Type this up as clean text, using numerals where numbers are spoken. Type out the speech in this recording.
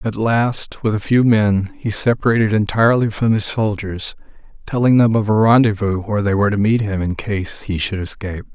At last, with a few men, he separated entirely from his soldiers, telling them of a rendezvous where they were to meet him in case he should escape.